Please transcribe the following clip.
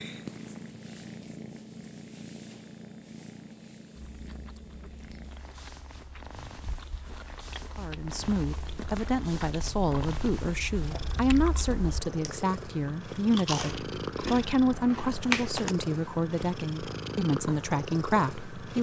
Hard and smooth, evidently by the sole of a boot or shoe. I am not certain as to the exact year, the unit of it, though I can with unquestionable certainty record the decade. Payments on the tracking craft.